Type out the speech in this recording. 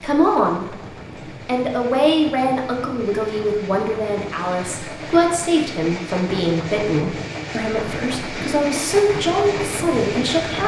Come on! And away ran Uncle Wiggily with Wonderland Alice, who had saved him from being bitten. For him at first, because I was so jolly excited and shook hands.